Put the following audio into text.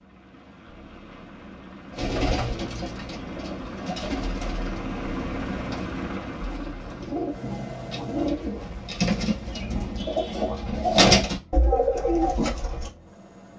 (no speech)